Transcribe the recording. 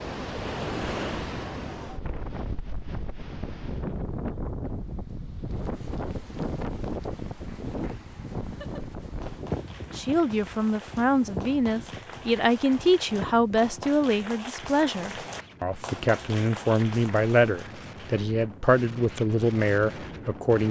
Shield you from the frowns of Venus, yet I can teach you how best to allay her displeasure." The captain informed me by letter that he had parted with the little mare according